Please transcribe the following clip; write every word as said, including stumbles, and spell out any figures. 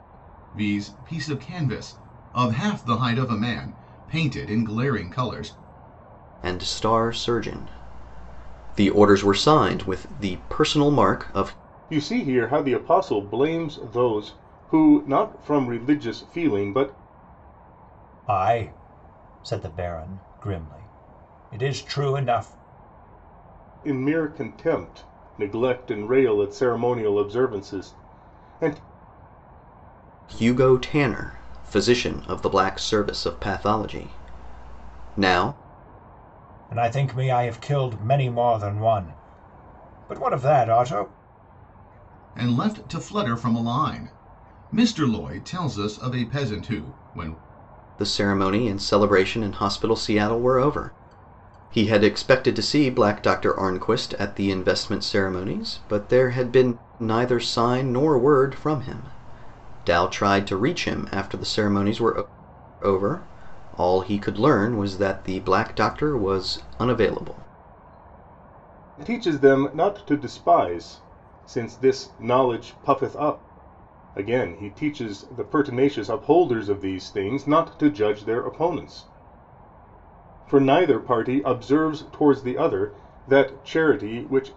viz. Piece of canvas, of half the height of a man, painted in glaring colors. And Star Surgeon. The orders were signed with the personal mark of... You see here how the apostle blames those who, not from religious feeling, but... Aye, said the Baron grimly. It is true enough. In mere contempt, neglect and rail at ceremonial observances, and... Hugo Tanner, physician of the Black Service of Pathology. Now... And I think me I have killed many more than one. But what of that, Otto? And left to flutter from a line. Mister Lloyd tells us of a peasant who, when... The ceremony and celebration in Hospital Seattle were over. He had expected to see Black Doctor Arnquist at the investment ceremonies, but there had been neither sign nor word from him. Dal tried to reach him after the ceremonies were over. All he could learn was that the Black Doctor was unavailable. It teaches them not to despise, since this knowledge puffeth up. Again, he teaches the pertinacious upholders of these things not to judge their opponents. For neither party observes towards the other that charity which